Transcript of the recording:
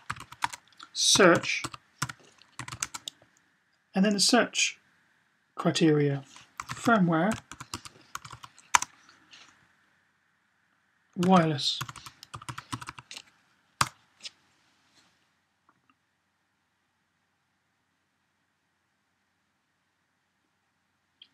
search, and then the search criteria, firmware, wireless.